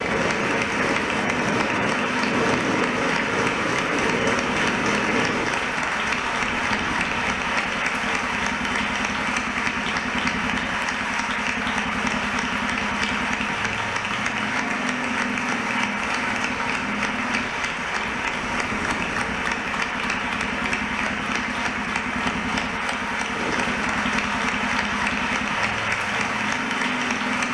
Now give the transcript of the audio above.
(no speech)